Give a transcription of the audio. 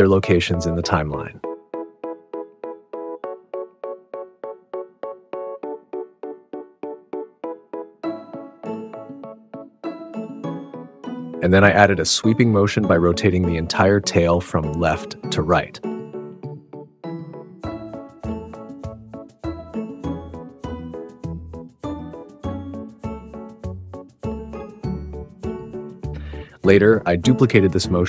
their locations in the timeline. And then I added a sweeping motion by rotating the entire tail from left to right. Later, I duplicated this motion